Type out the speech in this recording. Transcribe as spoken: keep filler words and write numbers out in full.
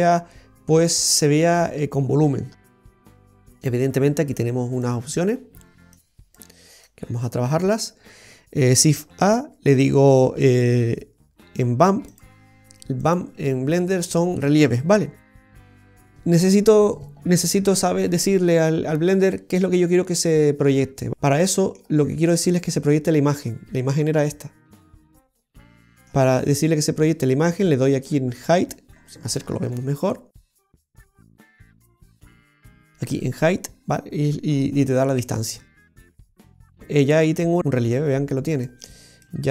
pues se vea eh, con volumen. Evidentemente aquí tenemos unas opciones que vamos a trabajarlas. eh, Shift A, le digo eh, en bump. El bump en Blender son relieves, ¿vale? Necesito, necesito saber, decirle al, al Blender qué es lo que yo quiero que se proyecte. Para eso lo que quiero decirle es que se proyecte la imagen. La imagen era esta. Para decirle que se proyecte la imagen le doy aquí en Height. Si me acerco lo vemos mejor. Aquí en Height, ¿vale? y, y, y te da la distancia. Eh, ya ahí tengo un relieve, vean que lo tiene.